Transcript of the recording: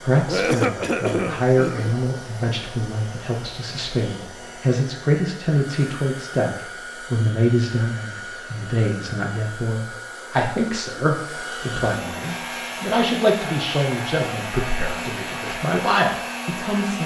Perhaps the higher animal and vegetable life it helps to sustain has its greatest tendency towards death when the night is done and the day is not yet born. I think, sir, replied Mary, that I should like to be shown the gentleman prepared to make it worth my while. It comes